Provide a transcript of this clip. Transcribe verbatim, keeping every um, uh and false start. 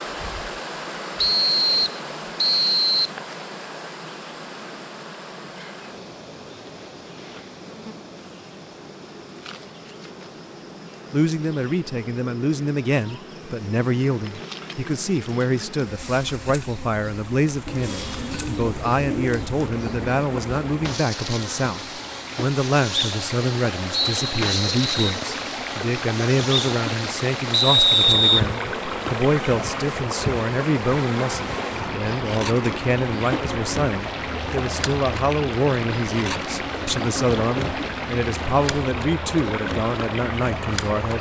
Losing them and retaking them and losing them again, but never yielding, he could see from where he stood the flash of rifle fire and the blaze of cannon, and both eye and ear told him that the battle was not moving back upon the South. When the last of the Southern regiments disappeared in the deep woods, Dick and many of those around him sank exhausted upon the ground. The boy felt stiff and sore in every bone and muscle, and, although the cannon and rifles were silent, there was still a hollow roaring in his ears of the Southern army, and it is probable that we too would have gone had not night come to our help.